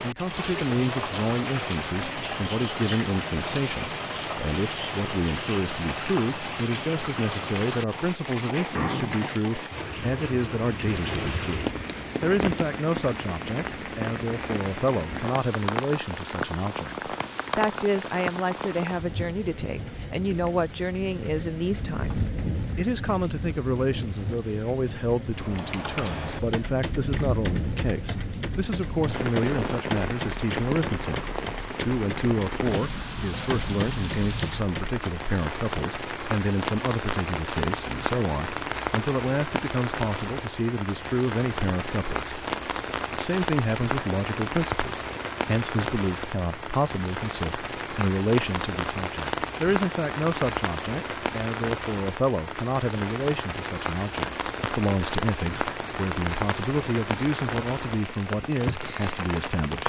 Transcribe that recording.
may constitute the means of drawing inferences from what is given in sensation, and if what we infer is to be true, it is just as necessary that our principles of inference should be true as it is that our data should be true. There is in fact no such object, and therefore Othello cannot have any relation to such an object. Fact is, I am likely to have a journey to take, and you know what journeying is in these times. It is common to think of relations as though they are always held between two terms, but in fact this is not always the case. This is of course familiar in such matters as teaching arithmetic. 2 and 2 are 4 is first learnt in case of some particular parent couples, and then in some other particular case, and so on, until at last it becomes possible to see that it is true of any parent couples. The same thing happens with logical principles. Hence his belief cannot possibly consist in a relation to this object. There is in fact no such object, and therefore Othello cannot have any relation to such an object. It belongs to ethics, where the impossibility of deducing what ought to be from what is has to be established.